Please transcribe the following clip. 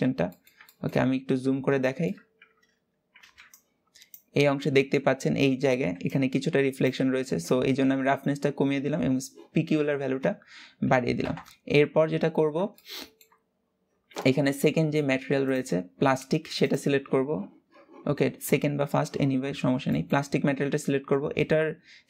সিস্টেমটা। ওকে, আমি একটু জুম করে দেখাই। এই অংশে দেখতে পাচ্ছেন এই জায়গায় এখানে কিছুটা রিফ্লেকশন রয়েছে, সো এই জন্য আমি রাফনেসটা কমিয়ে দিলাম এবং স্পিকিউলার ভ্যালুটা বাড়িয়ে দিলাম। এরপর যেটা করব, এখানে সেকেন্ড যে ম্যাটেরিয়াল রয়েছে প্লাস্টিক, সেটা সিলেক্ট করব। ওকে, সেকেন্ড বা ফার্স্ট এনিওয়ে সমস্যা নেই, প্লাস্টিক ম্যাটেরিয়ালটা সিলেক্ট করব। এটার